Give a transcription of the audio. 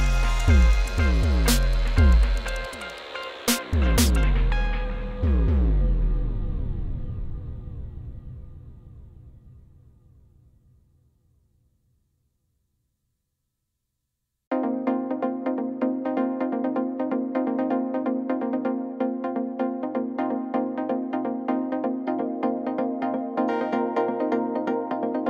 (no speech)